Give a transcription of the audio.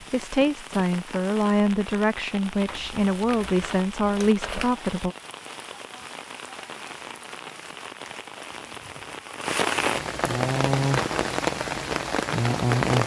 His tastes, I infer, lie in the direction which, in a worldly sense, are least profitable.